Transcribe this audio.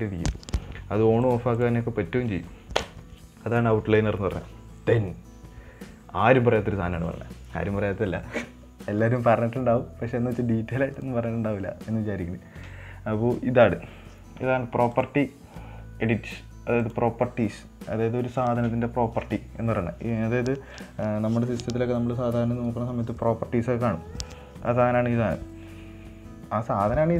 ചെയ്യും. അത് on of ആക്കാനൊക്കെ പറ്റുകയും ചെയ്യും. അതാണ് ഔട്ട്ലൈനർ എന്ന് പറഞ്ഞത്. ദെൻ ആരും പറയാത്തൊരു സാധനമാണ് പറഞ്ഞത്. ആരും പറയാത്തല്ല, എല്ലാവരും പറഞ്ഞിട്ടുണ്ടാവും, പക്ഷേ എന്ന് വെച്ചാൽ ഡീറ്റെയിൽ ആയിട്ടൊന്നും പറഞ്ഞിട്ടുണ്ടാവില്ല എന്ന് വിചാരിക്കുന്നത്. അപ്പോൾ ഇതാണ് പ്രോപ്പർട്ടി എഡിറ്റ്, അതായത് പ്രോപ്പർട്ടീസ്, അതായത് ഒരു സാധനത്തിൻ്റെ പ്രോപ്പർട്ടി എന്ന് പറയുന്നത്. അതായത് നമ്മുടെ സിസ്റ്റത്തിലൊക്കെ നമ്മൾ സാധാരണ നോക്കുന്ന സമയത്ത് പ്രോപ്പർട്ടീസൊക്കെ കാണും. ആ സാധനമാണ് ഈ സാധനം. ആ സാധനമാണ് ഈ